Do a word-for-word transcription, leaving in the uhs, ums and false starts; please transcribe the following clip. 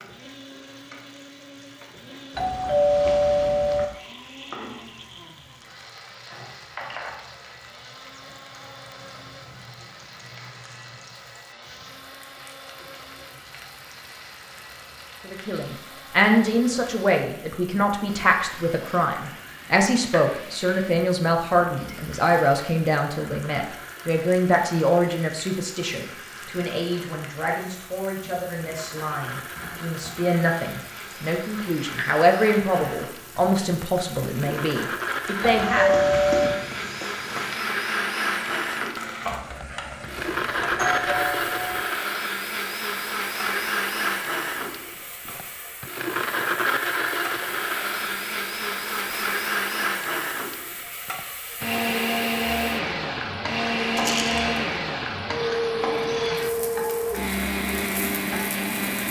The killing, and in such a way that we cannot be taxed with a crime. As he spoke, Sir Nathaniel's mouth hardened, and his eyebrows came down till they met. We are going back to the origin of superstition, to an age when dragons tore each other in their slime, to inspire nothing, no conclusion, however improbable, almost impossible it may be. If they had...